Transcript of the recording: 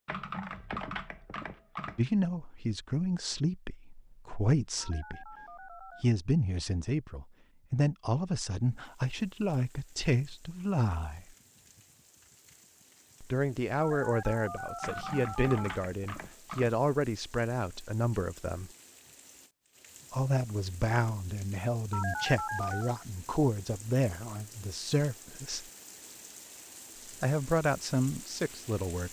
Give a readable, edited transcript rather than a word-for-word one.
Do you know, he's growing sleepy, quite sleepy. He has been here since April, and then all of a sudden, I should like a taste of life. During the hour or thereabouts that he had been in the garden, he had already spread out a number of them. All that was bound and held in check by rotten cords up there on the surface. I have brought out some 6 little work.